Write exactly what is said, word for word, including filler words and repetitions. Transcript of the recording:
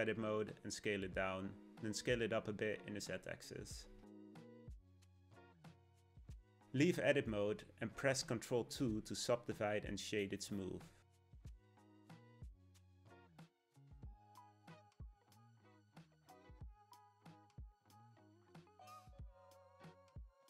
edit mode and scale it down, then scale it up a bit in the Z-axis. Leave edit mode and press control two to subdivide and shade it smooth.